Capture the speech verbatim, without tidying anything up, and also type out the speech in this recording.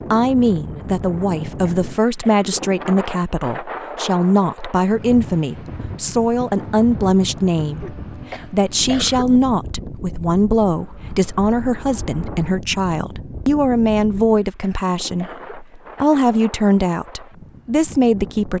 I mean that the wife of the first magistrate in the capital shall not, by her infamy, soil an unblemished name, that she shall not, with one blow, dishonor her husband and her child. You are a man void of compassion. I'll have you turned out." This made the keeper